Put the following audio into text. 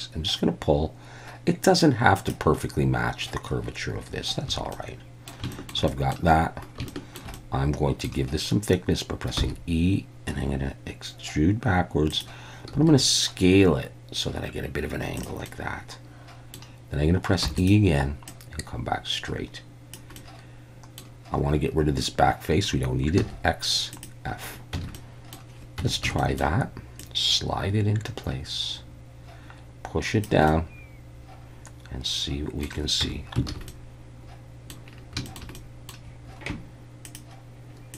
I'm just going to pull. It doesn't have to perfectly match the curvature of this. That's all right. So I've got that. I'm going to give this some thickness by pressing E, and I'm going to extrude backwards. But I'm going to scale it so that I get a bit of an angle like that. Then I'm going to press E again and come back straight. I want to get rid of this back face. We don't need it. X, F. Let's try that. Slide it into place. Push it down and see what we can see.